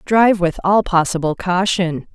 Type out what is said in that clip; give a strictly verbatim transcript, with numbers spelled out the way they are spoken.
Drive with all possible caution.